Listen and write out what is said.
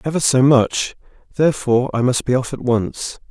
ever so much. Therefore I must be off at once.